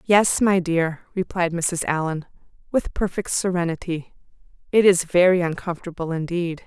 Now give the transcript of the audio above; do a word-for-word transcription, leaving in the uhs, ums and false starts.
"Yes, my dear," replied Missus Allen, with perfect serenity. "It is very uncomfortable indeed."